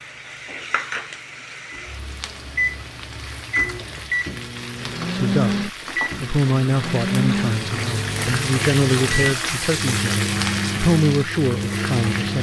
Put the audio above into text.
Good job. The pool might now fought many times ago, and generally repaired to turkey shells. Told me we're sure it was trying to set